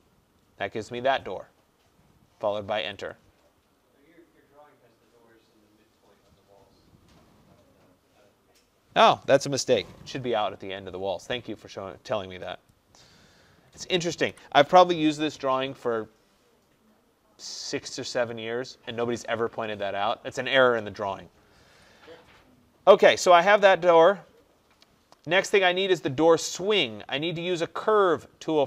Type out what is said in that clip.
That gives me that door, followed by enter. So your drawing has the doors in the midpoint of the walls. Oh, that's a mistake. It should be out at the end of the walls. Thank you for telling me that. It's interesting. I've probably used this drawing for 6 or 7 years, and nobody's ever pointed that out. It's an error in the drawing. Okay, so I have that door. Next thing I need is the door swing. I need to use a curve tool